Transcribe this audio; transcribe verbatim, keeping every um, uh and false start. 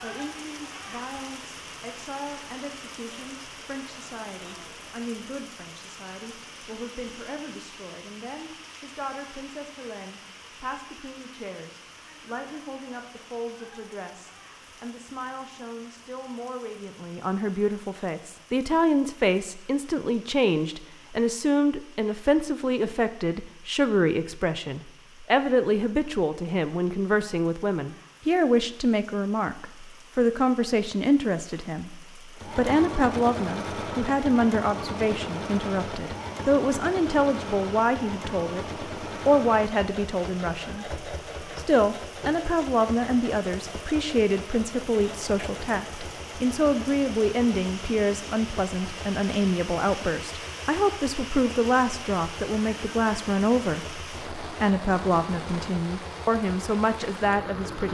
for injury, violence, exile, and executions, French society, I mean good French society, will have been forever destroyed, and then his daughter, Princess Helene, passed between the chairs, lightly holding up the folds of her dress, and the smile shone still more radiantly on her beautiful face. The Italian's face instantly changed and assumed an offensively affected, sugary expression, evidently habitual to him when conversing with women. Pierre wished to make a remark, for the conversation interested him, but Anna Pavlovna, who had him under observation, interrupted, though it was unintelligible why he had told it, or why it had to be told in Russian. Still, Anna Pavlovna and the others appreciated Prince Hippolyte's social tact in so agreeably ending Pierre's unpleasant and unamiable outburst. "I hope this will prove the last drop that will make the glass run over," Anna Pavlovna continued, or him so much as that of his pretty